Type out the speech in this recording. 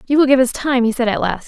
"You will give us time," he said at last.